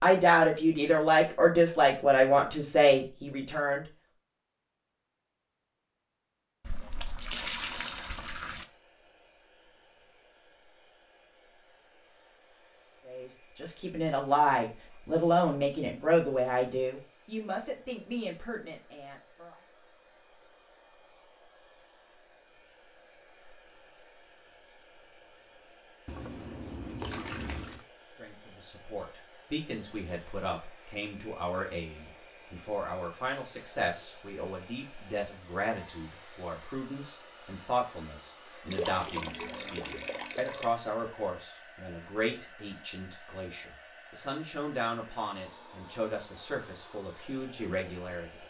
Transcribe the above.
"I doubt if you'd either like or dislike what I want to say," he returned. Just keeping it alive, let alone making it grow the way I do. You mustn't think me impertinent, Aunt, for strength of the support. Beacons we had put up came to our aid, and for our final success we owe a deep debt of gratitude to our prudence and thoughtfulness in adopting this expedient. Right across our course ran a great ancient glacier. The sun shone down upon it and showed us a surface full of huge irregularities.